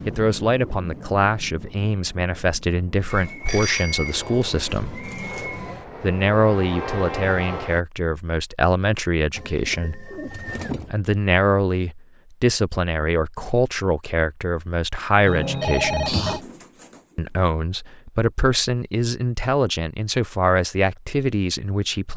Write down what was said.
It throws light upon the clash of aims manifested in different portions of the school system. The narrowly utilitarian character of most elementary education, and the narrowly disciplinary or cultural character of most higher education. Owns, but a person is intelligent insofar as the activities in which he